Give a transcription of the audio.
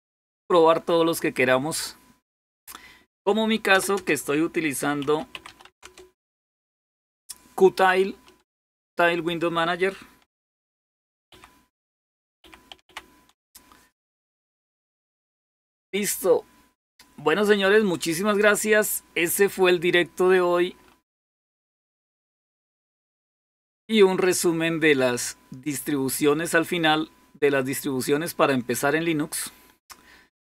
probar todos los que queramos. Como mi caso, que estoy utilizando Qtile Windows Manager. Listo. Bueno, señores, muchísimas gracias. Ese fue el directo de hoy. Y un resumen de las distribuciones al final, de las distribuciones para empezar en Linux.